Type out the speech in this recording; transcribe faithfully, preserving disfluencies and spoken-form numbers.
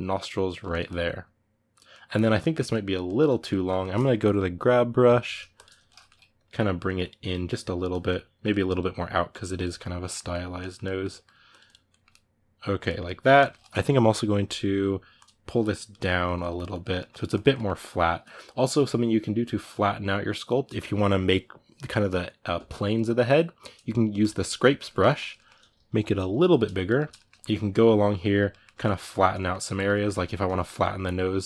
nostrils right there. And then I think this might be a little too long. I'm going to go to the grab brush, kind of bring it in just a little bit, maybe a little bit more out because it is kind of a stylized nose. Okay, like that. I think I'm also going to pull this down a little bit so it's a bit more flat. Also, something you can do to flatten out your sculpt, if you want to make kind of the uh, planes of the head, you can use the scrapes brush, make it a little bit bigger. You can go along here, kind of flatten out some areas, like if I want to flatten the nose